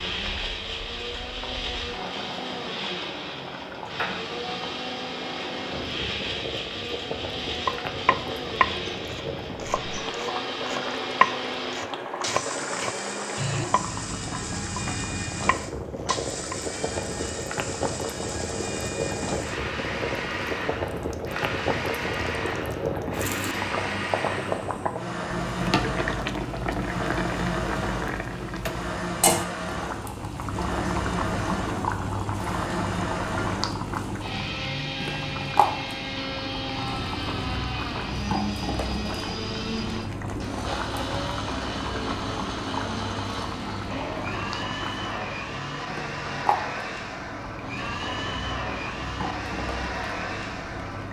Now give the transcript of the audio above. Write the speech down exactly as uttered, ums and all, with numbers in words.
(no speech)